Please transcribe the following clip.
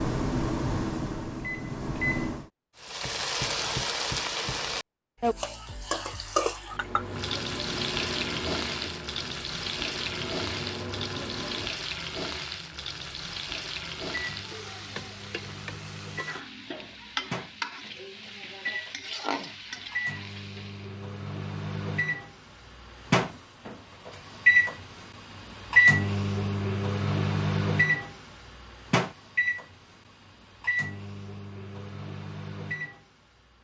(no speech)